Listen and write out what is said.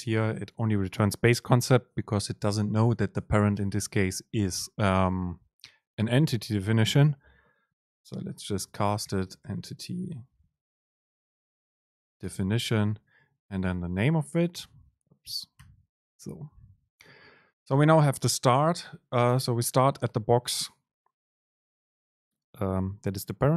here it only returns base concept because it doesn't know that the parent in this case is an entity definition. So let's just cast it entity definition and then the name of it. Oops. So we now have the start. So we start at the box that is the parent.